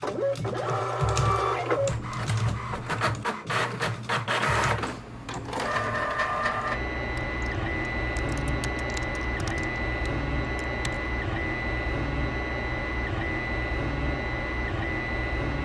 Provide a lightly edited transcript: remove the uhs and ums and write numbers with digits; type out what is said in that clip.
(no speech)